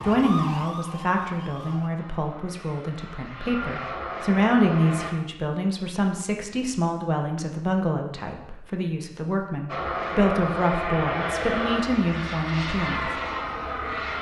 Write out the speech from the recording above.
Joining the mill was the factory building where the pulp was rolled into print paper. Surrounding these huge buildings were some 60 small dwellings of the bungalow type for the use of the workmen, built of rough boards but neat and uniform in appearance.